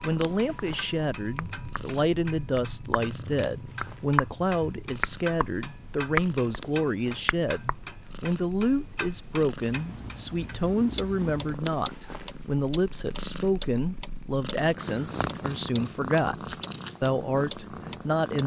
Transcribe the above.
When the lamp is shattered, the light in the dust lies dead. When the cloud is scattered, the rainbow's glory is shed. When the lute is broken, sweet tones are remembered not. When the lips have spoken, loved accents are soon forgot. Thou art not in